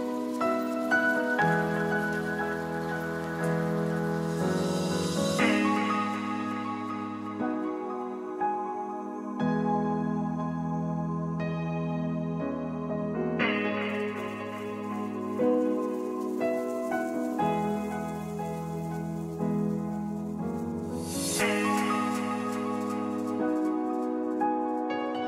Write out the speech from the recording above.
(no speech)